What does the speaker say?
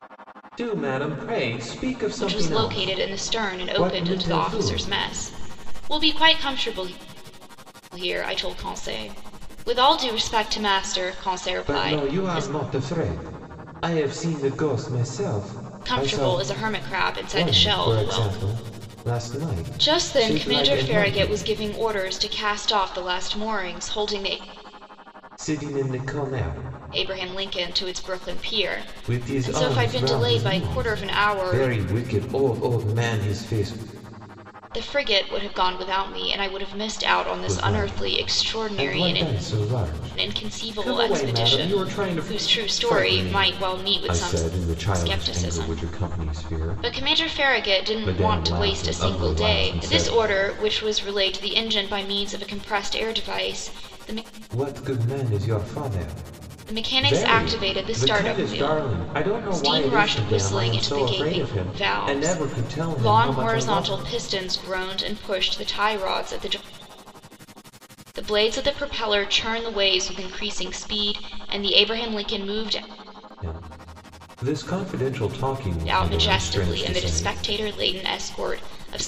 Do, madam, pray, speak of something else. Which was located in the stern and opened into the officers' mess. We'll be quite comfortable here, I told Conseil. With all due respect to Master, Conseil replied. But no, you are not afraid. I have seen the ghost myself. Comfortable as a hermit crab inside the shell of a whelp. Last night. Just then, Commander Farragut was giving orders to cast off the last moorings, holding the sitting in the canal Abraham Lincoln to its Brooklyn pier. With his and so if I'd been delayed by a quarter of an hour, very wicked old man, his face. The frigate would have gone without me, and I would have missed out on this unearthly, extraordinary, and inconceivable expedition, whose true story might well meet with some skepticism. But Commander Farragut didn't want to waste a single day. This order, which was relayed to the engine by means of a compressed air device, what good man is your father? The mechanics activated the startup wheel. Steam rushed whistling into the gaping valves. Long horizontal pistons groaned and pushed the tie rods at the blades of the propeller churned the waves with increasing speed, and the Abraham Lincoln moved this confidential talking out majestically amid a spectator-laden escort of